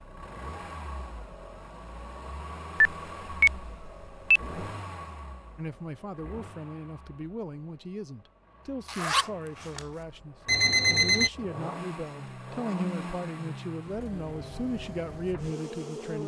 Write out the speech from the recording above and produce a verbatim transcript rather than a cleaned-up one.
And if my father were friendly enough to be willing, which he isn't, still seemed sorry for her rashness. He wished she had not rebelled, telling him at parting that she would let him know as soon as she got readmitted to the training